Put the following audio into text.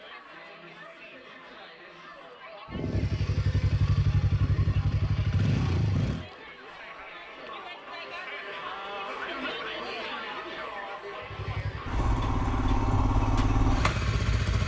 (no speech)